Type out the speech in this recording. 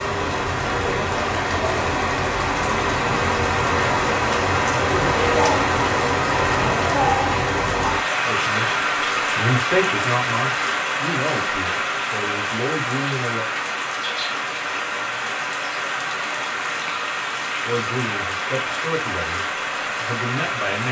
The mistake was not mine. You know it's you. But it was Lloyd Green and Lloyd Green was a skeptic together. Had been met by a man